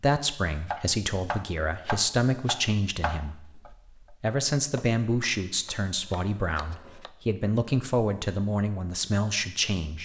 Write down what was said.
That spring, as he told Bagheera, his stomach was changed in him. Ever since the bamboo shoots turned spotty brown, he had been looking forward to the morning when the smell should change.